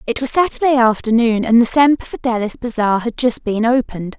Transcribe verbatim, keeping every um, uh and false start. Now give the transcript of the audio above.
It was Saturday afternoon and the Semper Fidelis Bazaar had just been opened.